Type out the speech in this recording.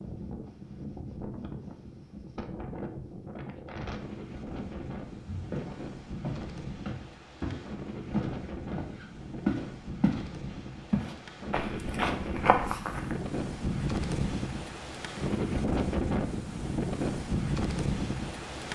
(no speech)